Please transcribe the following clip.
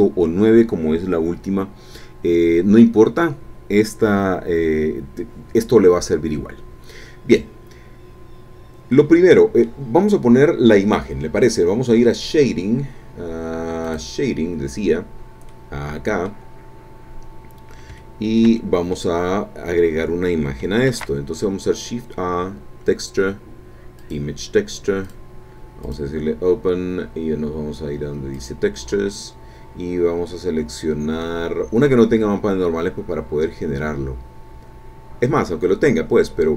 o 9 como es la última, no importa, esto le va a servir igual. Bien, lo primero, vamos a poner la imagen, ¿le parece? Vamos a ir a Shading, Shading decía, acá, y vamos a agregar una imagen a esto. Entonces vamos a hacer Shift A, Texture, Image Texture, vamos a decirle Open, y nos vamos a ir a donde dice Textures, y vamos a seleccionar una que no tenga mapas normales, pues para poder generarlo. Es más, aunque lo tenga, pues, pero